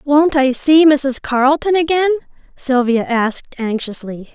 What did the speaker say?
"Won't I see Mrs. Carleton again?" Sylvia asked anxiously.